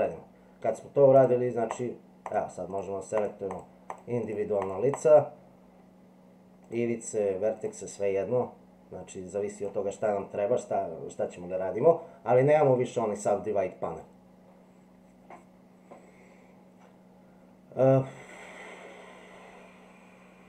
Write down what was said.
Kad smo to uradili, znači, evo sad možemo selektujemo individualna lica, ivice, vertekse, sve jedno, znači zavisi od toga šta nam treba, šta ćemo da radimo, ali nemamo više onaj subdivide panel.